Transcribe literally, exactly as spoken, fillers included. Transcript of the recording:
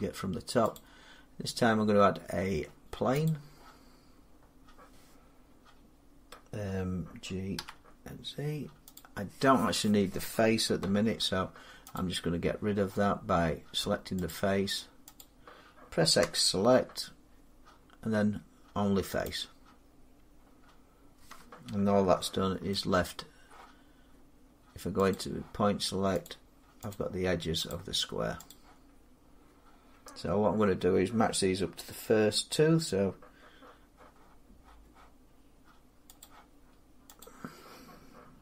get from the top. This time I'm going to add a plane, um, G and Z. I don't actually need the face at the minute, so I'm just going to get rid of that by selecting the face, press X select, and then only face. And all that's done is left. If I go into point select, I've got the edges of the square. So what I'm going to do is match these up to the first two. So